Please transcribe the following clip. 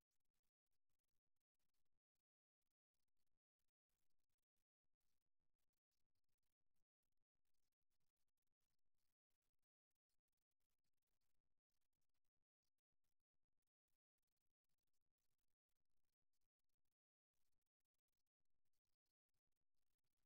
(no speech)